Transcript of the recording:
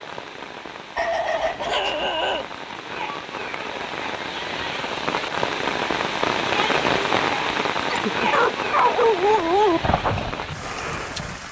(no speech)